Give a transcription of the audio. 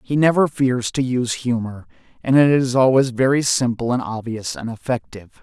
He never fears to use humor, and it is always very simple and obvious and effective.